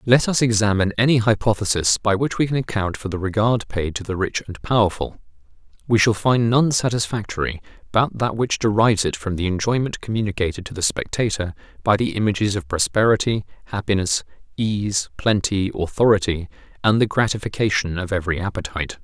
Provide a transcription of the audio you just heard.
Let us examine any hypothesis by which we can account for the regard paid to the rich and powerful. We shall find none satisfactory but that which derives it from the enjoyment communicated to the spectator by the images of prosperity, happiness, ease, plenty, authority, and the gratification of every appetite.